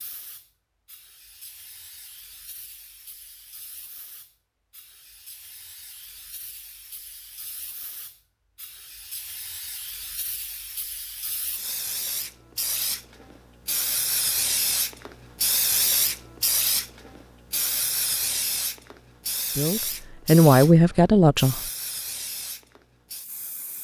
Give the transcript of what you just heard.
And why we have got a lodger.